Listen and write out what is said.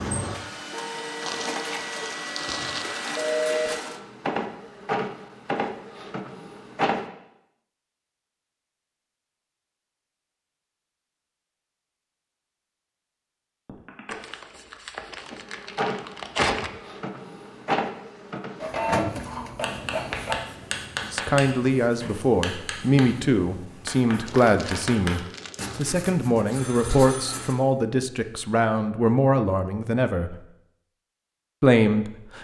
Kindly as before, Mimi, too, seemed glad to see me. The second morning, the reports from all the districts round were more alarming than ever. Flamed,